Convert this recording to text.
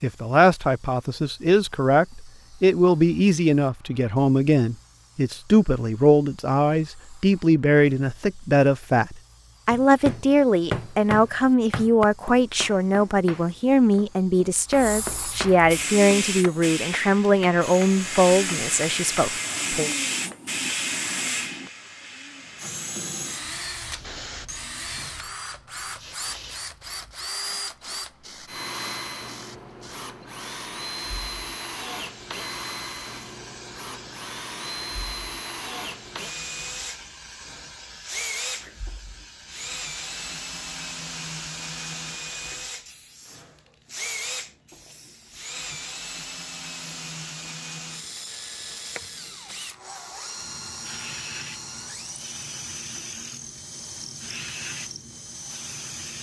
If the last hypothesis is correct, it will be easy enough to get home again. It stupidly rolled its eyes, deeply buried in a thick bed of fat. I love it dearly, and I'll come if you are quite sure nobody will hear me and be disturbed, she added, fearing to be rude and trembling at her own boldness as she spoke.